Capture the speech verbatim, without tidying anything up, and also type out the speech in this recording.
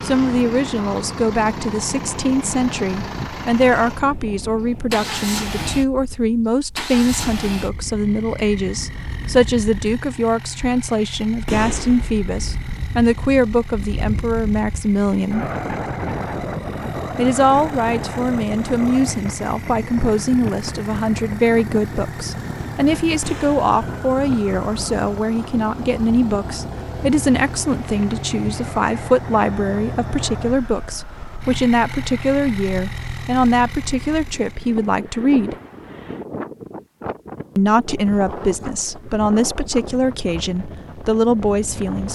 Some of the originals go back to the sixteenth century, and there are copies or reproductions of the two or three most famous hunting books of the Middle Ages, such as the Duke of York's translation of Gaston Phoebus and the Queer Book of the Emperor Maximilian. It is all right for a man to amuse himself by composing a list of a hundred very good books, and if he is to go off for a year or so where he cannot get many books, it is an excellent thing to choose a five-foot library of particular books, which in that particular year and on that particular trip he would like to read. Not to interrupt business, but on this particular occasion, the little boy's feelings